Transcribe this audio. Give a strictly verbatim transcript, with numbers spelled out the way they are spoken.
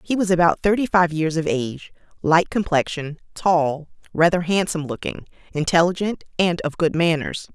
He was about thirty-five years of age, light complexion, tall, rather handsome looking, intelligent, and of good manners.